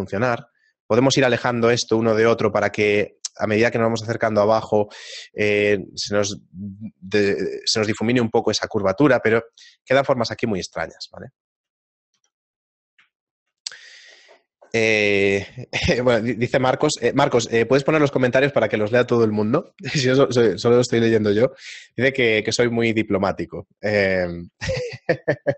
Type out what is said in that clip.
funcionar. Podemos ir alejando esto uno de otro para que a medida que nos vamos acercando abajo se nos difumine un poco esa curvatura, pero quedan formas aquí muy extrañas, ¿vale? Bueno, dice Marcos, ¿puedes poner los comentarios para que los lea todo el mundo? Si yo solo lo estoy leyendo yo. Dice que soy muy diplomático.